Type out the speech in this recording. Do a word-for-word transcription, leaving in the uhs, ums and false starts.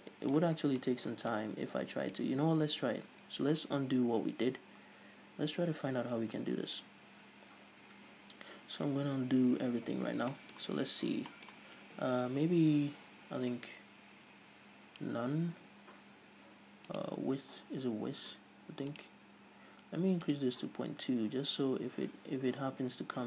It would actually take some time if I tried to. You know what, let's try it. So let's undo what we did. Let's try to find out how we can do this. So I'm going to undo everything right now. So let's see. Uh, maybe, I think, none. Uh, width is a width, I think. Let me increase this to zero point two just so if it if it happens to come